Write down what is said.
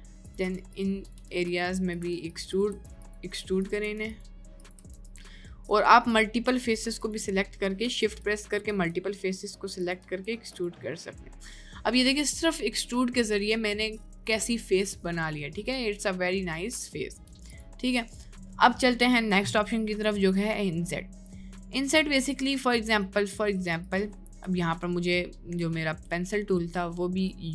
Then इन areas में भी extrude करें इन्हें। और आप मल्टीपल फेसेस को भी सिलेक्ट करके शिफ्ट प्रेस करके मल्टीपल फेसेस को सिलेक्ट करके एक्सट्रूड कर सकते हैं। अब ये देखिए सिर्फ एक्सट्रूड के ज़रिए मैंने कैसी फेस बना लिया, ठीक है। It's a very nice face, ठीक है। अब चलते हैं नेक्स्ट ऑप्शन की तरफ जो है इंसर्ट बेसिकली फॉर एग्जांपल अब यहाँ पर मुझे जो मेरा पेंसिल टूल था वो भी